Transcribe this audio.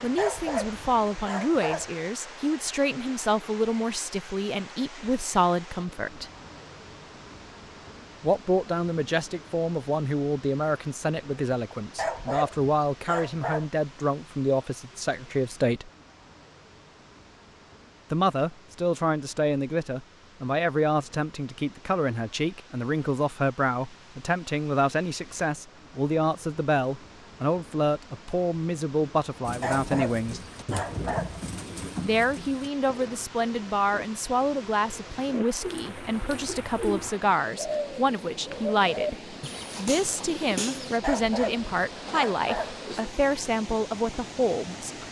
When these things would fall upon Rue's ears, he would straighten himself a little more stiffly and eat with solid comfort. Watt brought down the majestic form of one who awed the American Senate with his eloquence, and after a while carried him home dead drunk from the office of the Secretary of State. The mother, still trying to stay in the glitter, and by every art attempting to keep the colour in her cheek and the wrinkles off her brow, attempting, without any success, all the arts of the belle, an old flirt, a poor miserable butterfly without any wings. There he leaned over the splendid bar and swallowed a glass of plain whiskey and purchased a couple of cigars, one of which he lighted. This, to him, represented in part high life, a fair sample of what the whole must